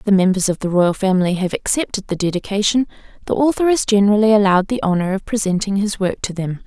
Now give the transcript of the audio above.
The members of the royal family have accepted the dedication, the author is generally allowed the honour of presenting his work to them.